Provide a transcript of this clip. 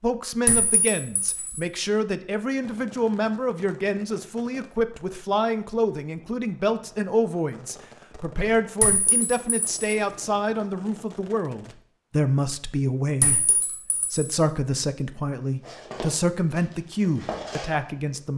Spokesmen of the Gens, make sure that every individual member of your Gens is fully equipped with flying clothing, including belts and ovoids, prepared for an indefinite stay outside on the roof of the world. There must be a way, said Sarka II quietly, to circumvent the cube attack against the